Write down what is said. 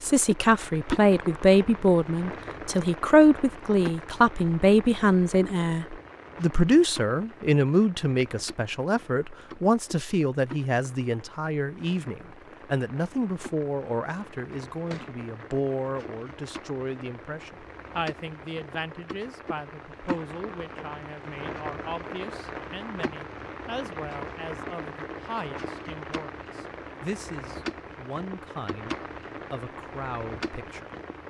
Sissy Caffrey played with baby Boardman till he crowed with glee, clapping baby hands in air. The producer, in a mood to make a special effort, wants to feel that he has the entire evening, and that nothing before or after is going to be a bore or destroy the impression. I think the advantages by the proposal which I have made are obvious and many, as well as of the highest importance. This is one kind of a crowd picture.